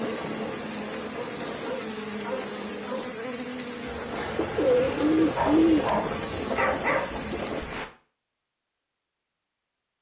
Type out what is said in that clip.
(no speech)